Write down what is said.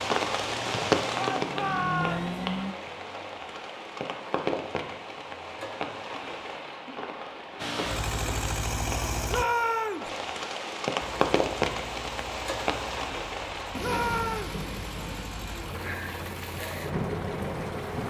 (no speech)